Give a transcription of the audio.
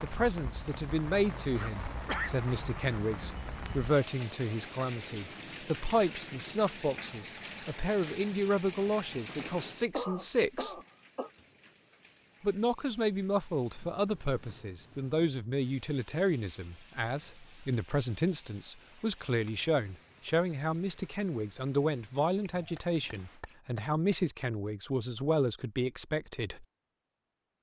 The presents that have been made to him, said Mr. Kenwigs, reverting to his calamity. The pipes, the snuff boxes, a pair of india rubber goloshes that cost 6 and 6. But knockers may be muffled for other purposes than those of mere utilitarianism, as, in the present instance, was clearly showing how Mr. Kenwigs underwent violent agitation, and how Mrs. Kenwigs was as well as could be expected.